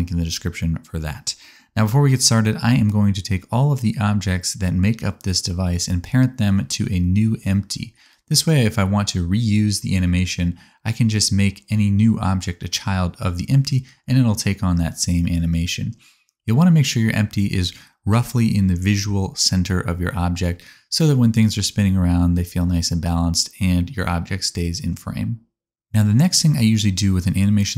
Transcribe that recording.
link in the description for that. Now, before we get started, I am going to take all of the objects that make up this device and parent them to a new empty. This way, if I want to reuse the animation, I can just make any new object a child of the empty and it'll take on that same animation. You'll want to make sure your empty is roughly in the visual center of your object so that when things are spinning around, they feel nice and balanced and your object stays in frame. Now, the next thing I usually do with an animation